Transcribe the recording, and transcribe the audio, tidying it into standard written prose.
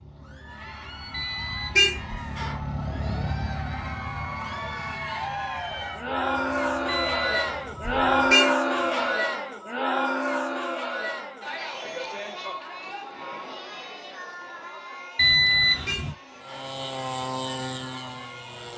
(no speech)